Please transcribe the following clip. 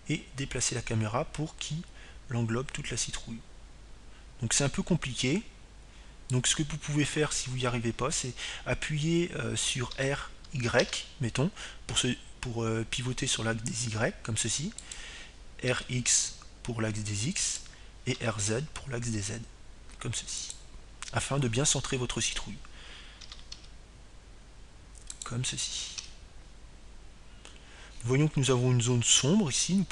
et déplacer la caméra pour qu'il englobe toute la citrouille. Donc c'est un peu compliqué. Donc ce que vous pouvez faire si vous n'y arrivez pas, c'est appuyer sur R, Y, mettons, pour pivoter sur l'axe des Y, comme ceci, RX pour l'axe des X, et RZ pour l'axe des Z, comme ceci, afin de bien centrer votre citrouille. Comme ceci. Voyons que nous avons une zone sombre ici.